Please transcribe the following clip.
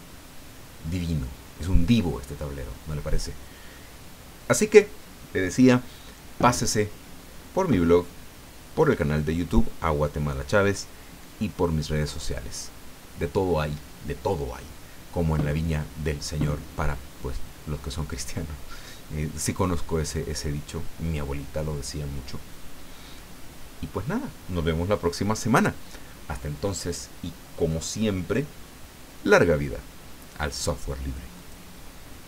divino. Es un divo este tablero, ¿no le parece? Así que, le decía, pásese por mi blog, por el canal de YouTube a Guatemala Chávez y por mis redes sociales. De todo hay, como en la viña del Señor para pues los que son cristianos. Sí conozco ese dicho, mi abuelita lo decía mucho. Y pues nada, nos vemos la próxima semana. Hasta entonces, y como siempre, larga vida al software libre.